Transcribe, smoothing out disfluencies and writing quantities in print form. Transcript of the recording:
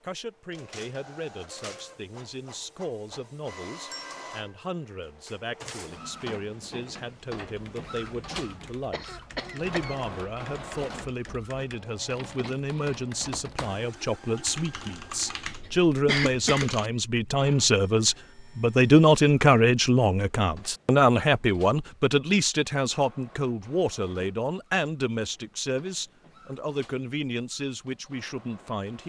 Kushat Prinke had read of such things in scores of novels, and hundreds of actual experiences had told him that they were true to life. Lady Barbara had thoughtfully provided herself with an emergency supply of chocolate sweetmeats. Children may sometimes be time servers, but they do not encourage long accounts. An unhappy one, but at least it has hot and cold water laid on, and domestic service, and other conveniences which we shouldn't find here.